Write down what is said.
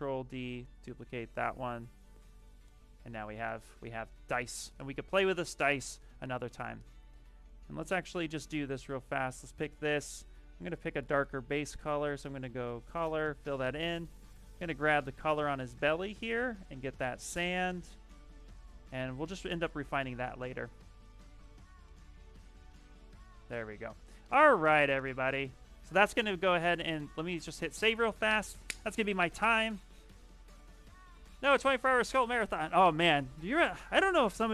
Control D, duplicate that one. And now we have dice. And we could play with this dice another time. And let's actually just do this real fast. Let's pick this. I'm going to pick a darker base color. So I'm going to go color, fill that in. I'm going to grab the color on his belly here and get that sand. And we'll just end up refining that later. There we go. All right, everybody. So that's going to go ahead and let me just hit save real fast. That's going to be my time. No, 24-hour Skull Marathon. Oh, man. I don't know if some of